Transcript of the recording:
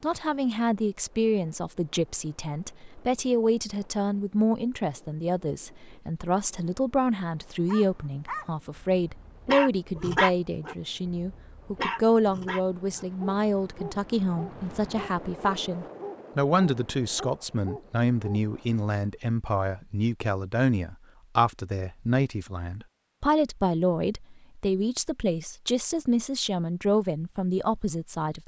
Not having had the experience of the gipsy tent, Betty awaited her turn with more interest than the others, and thrust her little brown hand through the opening, half afraid. Nobody could be very dangerous, she knew, who could go along the road whistling My Old Kentucky Home in such a happy fashion. No wonder the two Scotsmen named the new inland empire New Caledonia, after their native land. Piloted by Lloyd, they reached the place just as Mrs. Sherman drove in from the opposite side of